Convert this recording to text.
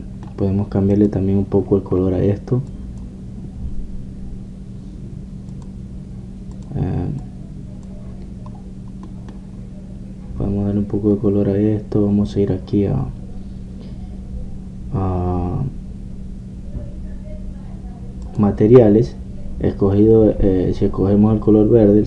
Podemos cambiarle también un poco el color a esto. Podemos darle un poco de color a esto. Vamos a ir aquí a materiales. Si escogemos el color verde,